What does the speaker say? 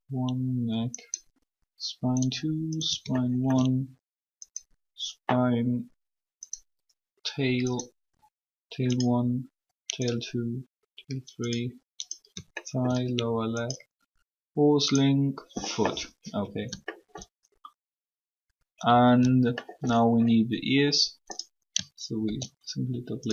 1 neck, spine 2, spine 1, spine tail, tail 1, tail 2, tail 3, thigh, lower leg, horse link, foot. Okay. And now we need the ears, so we simply duplicate